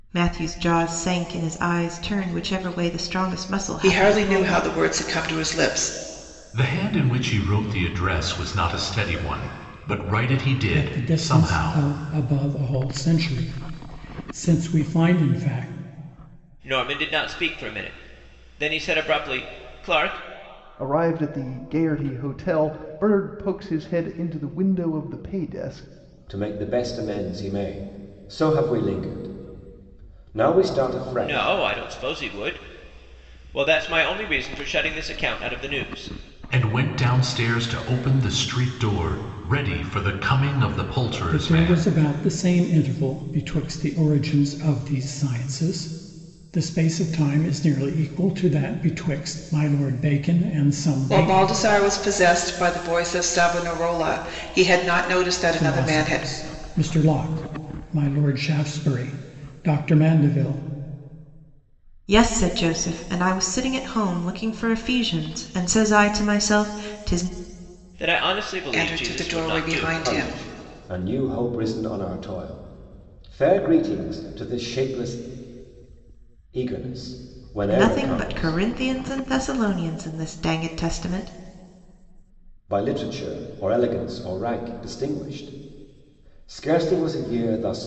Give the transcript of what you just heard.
Matthew's jaws sank and his eyes turned whichever way the strongest muscle had. He hardly knew how the words had come to his lips. The hand in which he wrote the address was not a steady one, but write it he did, at the distance somehow. Of above a whole century, since we find, in fact... Norman did not speak for a minute. Then he said abruptly, "Clark?" Arrived at the Gaiety Hotel, Bernard pokes his head into the window of the pay desk. To make the best amends he may. So have we lingered. Now we start afresh. No, I don't suppose he would. Well, that's my only reason for shutting this account out of the news. And went downstairs to open the street door, ready for the coming of the poulterer's man. There was about the same interval betwixt the origins of these sciences. The space of time is nearly equal to that betwixt my Lord Bacon and some... While Baldassare was possessed by the voice of Savonarola, he had not noticed that another man had... Mr. Locke, my Lord Shaftesbury, Dr. Mandeville. Yes, said Joseph, and I was sitting at home looking for Ephesians, and says I to myself, 'tis... That I honestly believe entered Jesus to the doorway behind him. A new hope risen on our toil. Fair greetings to this shapeless eagerness. Nothing but Corinthians and Thessalonians in this danged testament. By literature, or elegance, or rank distinguished. Scarcely was a year thus